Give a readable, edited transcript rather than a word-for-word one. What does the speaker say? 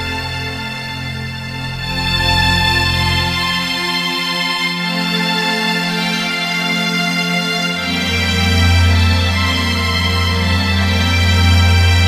(no speech)